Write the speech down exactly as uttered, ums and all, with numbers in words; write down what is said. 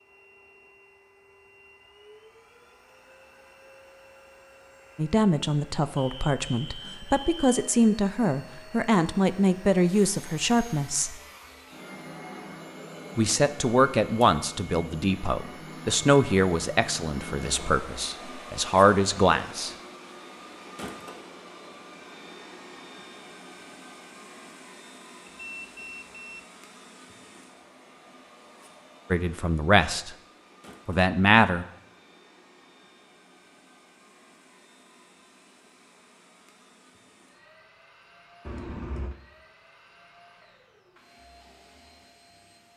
damage on the tough old parchment, but because it seemed to her her aunt might make better use of her sharpness. We set to work at once to build the depot. The snow here was excellent for this purpose, as hard as glass. Separated from the rest, for that matter.